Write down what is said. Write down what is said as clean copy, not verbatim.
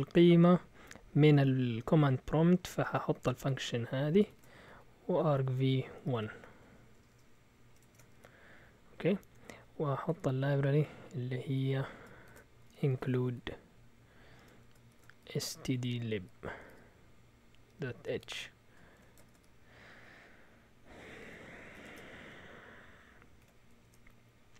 القيمة من الكوماند برومبت، فهحط الفانكشن هذه وargv1 اوكي، وهحط اللايبراري اللي هي include stdlib.h.